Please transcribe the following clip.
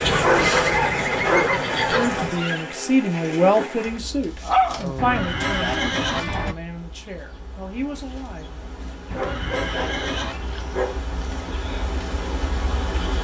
Proved to be an exceedingly well-fitting suit, and finally turned attention to the man in the chair. Well, he was alive.